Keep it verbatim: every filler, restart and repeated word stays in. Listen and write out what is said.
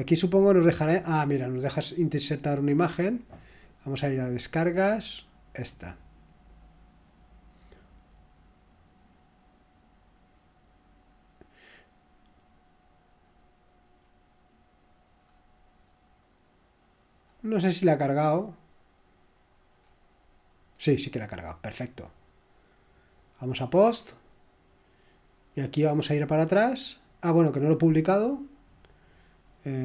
Aquí supongo nos dejará... Ah, mira, nos dejas insertar una imagen. Vamos a ir a descargas. Esta. No sé si la ha cargado. Sí, sí que la ha cargado. Perfecto. Vamos a post. Y aquí vamos a ir para atrás. Ah, bueno, que no lo he publicado.